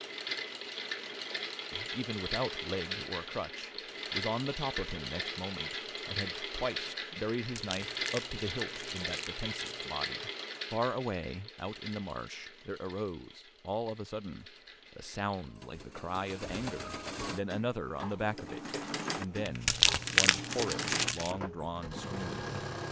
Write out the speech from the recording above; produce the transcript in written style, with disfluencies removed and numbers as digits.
even without leg or crutch, was on the top of him next moment, and had twice buried his knife up to the hilt in that defenseless body. Far away, out in the marsh, there arose, all of a sudden, a sound like the cry of anger, then another on the back of it, and then one horrid, long-drawn scream.